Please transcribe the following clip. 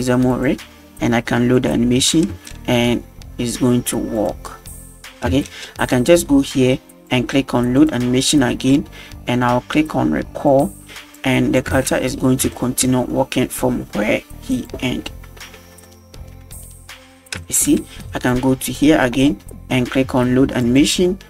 Xamarin, and I can load the animation and it's going to work. Okay, I can just go here and click on load animation again, and I'll click on recall, and the character is going to continue working from where he ended. You see, I can go to here again and click on load animation,